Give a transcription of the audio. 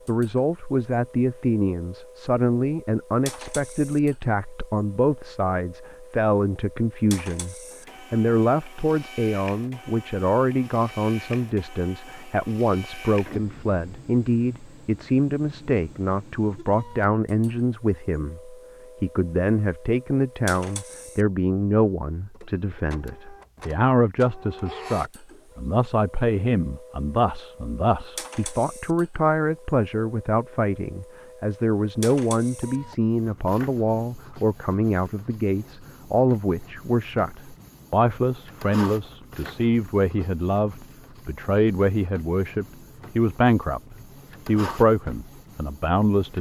The result was that the Athenians, suddenly and unexpectedly attacked on both sides, fell into confusion, and their left towards Eion, which had already got on some distance, at once broke and fled. Indeed, it seemed a mistake not to have brought down engines with him. He could then have taken the town, there being no one to defend it. The hour of justice has struck, and thus I pay him, and thus, and thus. He thought to retire at pleasure without fighting, as there was no one to be seen upon the wall or coming out of the gates, all of which were shut. Wifeless, friendless, deceived where he had loved, betrayed where he had worshipped, he was bankrupt, he was broken, and a boundless